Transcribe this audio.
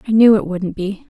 I knew it wouldn't be.